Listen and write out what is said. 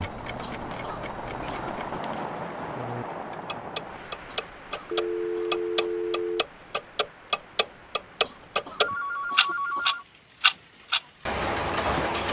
(no speech)